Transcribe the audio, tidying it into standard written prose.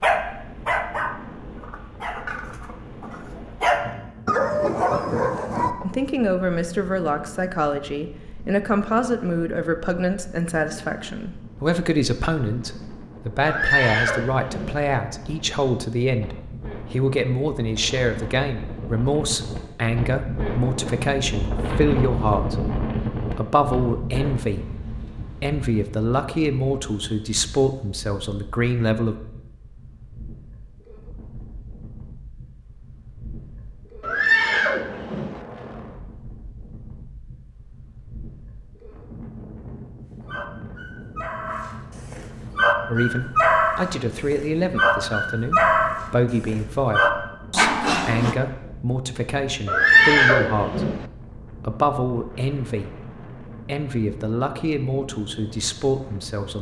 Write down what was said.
Thinking over Mr. Verloc's psychology in a composite mood of repugnance and satisfaction. However good his opponent, the bad player has the right to play out each hole to the end. He will get more than his share of the game. Remorse, anger, mortification fill your heart. Above all, envy. Envy of the lucky immortals who disport themselves on the green level of... Or even, I did a 3 at the 11th this afternoon, bogey being 5. Anger, mortification, fill your heart. Above all, envy. Envy of the lucky immortals who disport themselves on